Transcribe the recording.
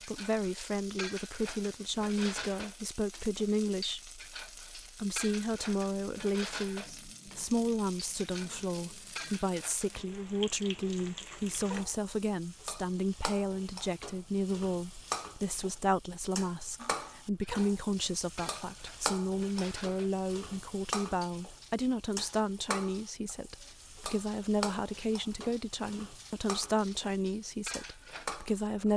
got very friendly with a pretty little Chinese girl who spoke pidgin English. I'm seeing her tomorrow at Lingfoo's. A small lamp stood on the floor, and by its sickly, watery gleam he saw himself again, standing pale and dejected near the wall. This was doubtless La Masque, and becoming conscious of that fact, Sir Norman made her a low and courtly bow. "I do not understand Chinese," he said, "because I have never had occasion to go to China." "Not understand Chinese," he said, "because I have never